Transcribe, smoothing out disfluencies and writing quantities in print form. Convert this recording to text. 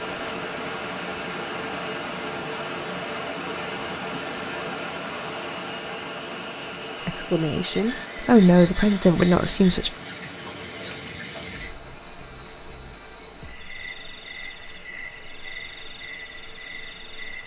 Explanation. Oh no, the President would not assume such...